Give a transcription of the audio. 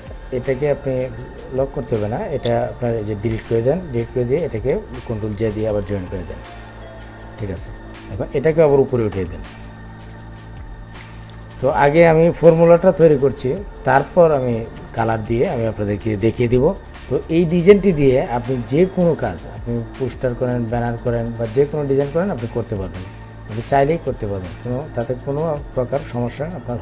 এটাকে আপনি লক করতে হবে না, এটা আপনার এই যে ডিলিট করে দেন, ডিলিট করে দিয়ে এটাকে কন্ট্রোল জে দিয়ে আবার জয়েন করে দেন। ঠিক আছে, এখন এটাকে আবার উপরে উঠিয়ে দেন। তো আগে আমি ফর্মুলাটা তৈরি করছি, তারপর আমি কালার দিয়ে আমি আপনাদেরকে দেখিয়ে দিব। তো এই ডিজাইনটি দিয়ে আপনি যে কোনো কাজ, আপনি পোস্টার করেন, ব্যানার করেন বা যে কোনো ডিজাইন করেন আপনি করতে পারবেন, আপনি চাইলেই করতে পারবেন, তাতে কোনো প্রকার সমস্যা আপনার